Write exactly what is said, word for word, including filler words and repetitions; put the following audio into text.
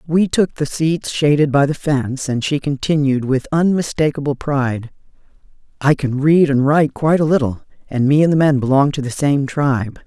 We took the seats shaded by the fence, and she continued with unmistakable pride, "I can read and write quite a little, and me and the men belong to the same tribe.